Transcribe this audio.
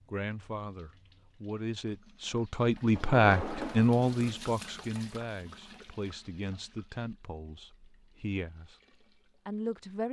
Grandfather, what is it so tightly packed in all these buckskin bags placed against the tent poles? He asked, and looked very